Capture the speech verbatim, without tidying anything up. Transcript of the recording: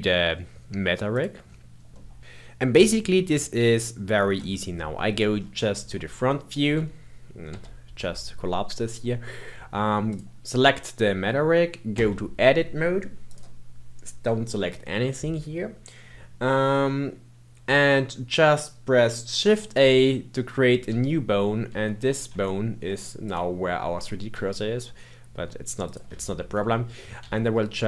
the meta rig. And basically this is very easy now. I go just to the front view, just collapse this here, um, select the meta rig, go to edit mode, don't select anything here, um, and just press Shift A to create a new bone, and this bone is now where our three D cursor is, but it's not it's not a problem. And I will just